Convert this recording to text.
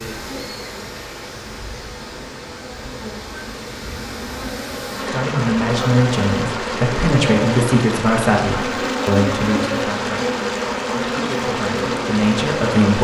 Starting an imaginary journey that penetrated the secrets of our Sabi, going to reach the nature of the